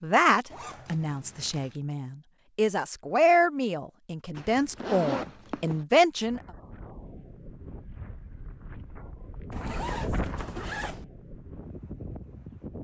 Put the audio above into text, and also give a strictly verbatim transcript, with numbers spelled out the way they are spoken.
"That," announced the Shaggy Man, "is a square meal in condensed form. Invention